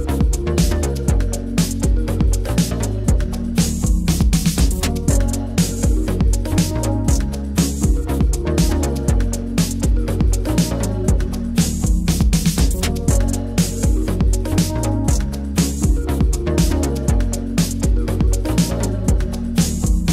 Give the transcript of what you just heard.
(no speech)